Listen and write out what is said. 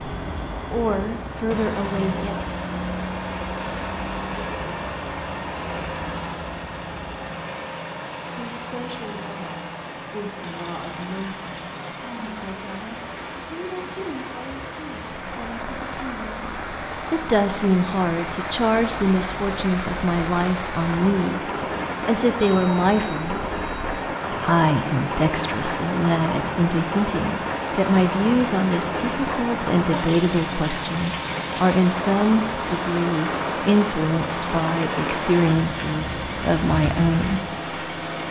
or further away yet. His social law is the law of mercy. 'It does seem hard to charge the misfortunes of my life on me, as if they were my fault. I am dexterously led into hinting that my views on this difficult and debatable question are in some degree influenced by experiences of my own.